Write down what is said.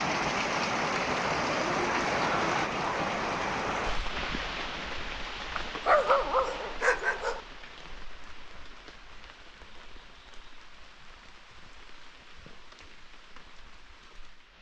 (no speech)